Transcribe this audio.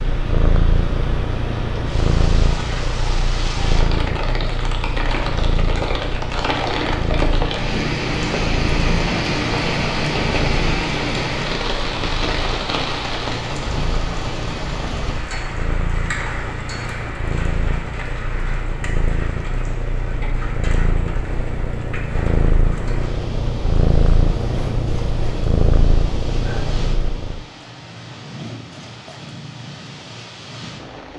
(no speech)